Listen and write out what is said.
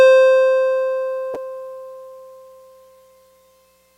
(no speech)